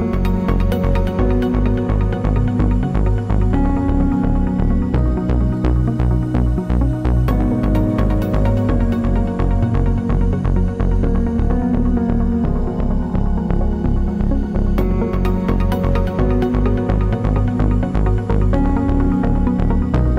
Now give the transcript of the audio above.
(no speech)